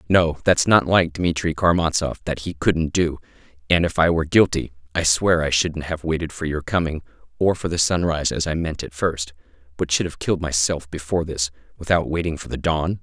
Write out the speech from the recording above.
No, that's not like Dmitry Karamazov that he couldn't do. And if I were guilty, I swear I shouldn't have waited for your coming or for the sunrise as I meant at first, but should have killed myself before this, without waiting for the dawn.